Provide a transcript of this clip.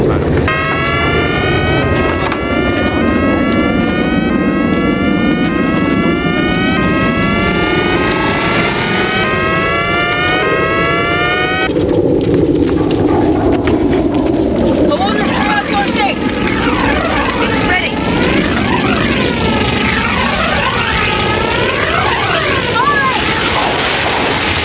(no speech)